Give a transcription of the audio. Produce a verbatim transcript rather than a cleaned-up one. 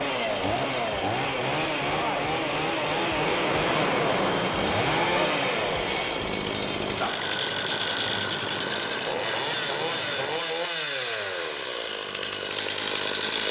(no speech)